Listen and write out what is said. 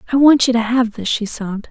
I want you to have this, she sobbed.